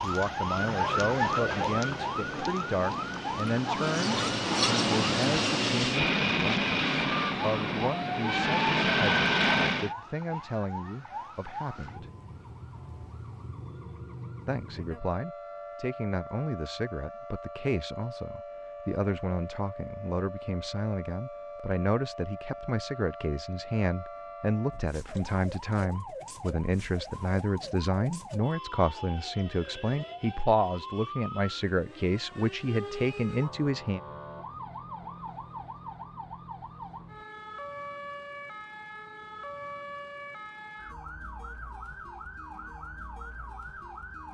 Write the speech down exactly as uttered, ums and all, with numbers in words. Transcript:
We walked a mile or so until it began to get pretty dark, and then turned, and it was as the changing of what we said that the thing I'm telling you of happened. Thanks, he replied, taking not only the cigarette, but the case also. The others went on talking. Loder became silent again, but I noticed that he kept my cigarette case in his hand and looked at it from time to time, with an interest that neither its design nor its costliness seemed to explain. He paused, looking at my cigarette case, which he had taken into his hand.